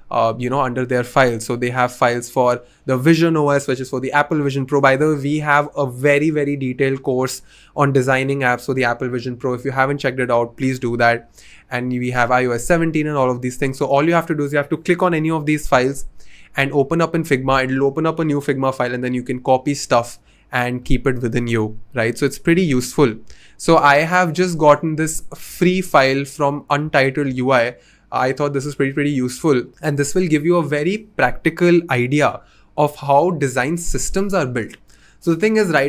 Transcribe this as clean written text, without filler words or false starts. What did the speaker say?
under their files. So they have files for the Vision OS, which is for the Apple Vision Pro. By the way, we have a very, very detailed course on designing apps for the Apple Vision Pro. If you haven't checked it out, please do that. And we have iOS 17 and all of these things. So all you have to do is you have to click on any of these files and open up in Figma. It'll open up a new Figma file, and then you can copy stuff and keep it within you, right? So it's pretty useful. So I have just gotten this free file from Untitled UI. I thought this is pretty useful, and this will give you a very practical idea of how design systems are built. So the thing is, right